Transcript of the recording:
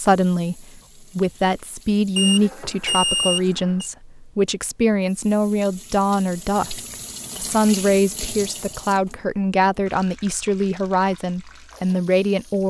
Suddenly, with that speed unique to tropical regions, which experience no real dawn or dusk, the sun's rays pierced the cloud curtain gathered on the easterly horizon, and the radiant orb